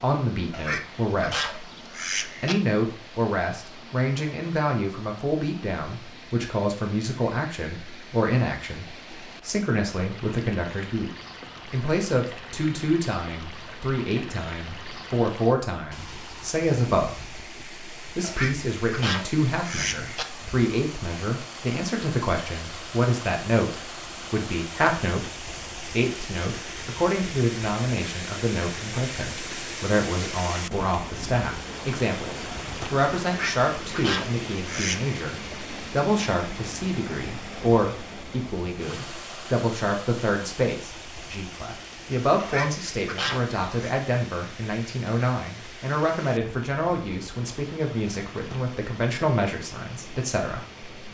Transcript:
on the beat note or rest. Any note or rest ranging in value from a full beat down, which calls for musical action or inaction, synchronously with the conductor's beat. In place of 2-2 time, 3-8 time, 4-4 time, say as above. This piece is written in 2 half measure, 3/8 measure. The answer to the question, what is that note, would be half note, 8th note, according to the denomination of the note in question, whether it was on or off the staff. Examples. To represent sharp 2 in the key of B major, double sharp the C degree, or, equally good, double sharp the 3rd space, G flat. The above forms of statement were adopted at Denver in 1909 and are recommended for general use when speaking of music written with the conventional measure signs, etc.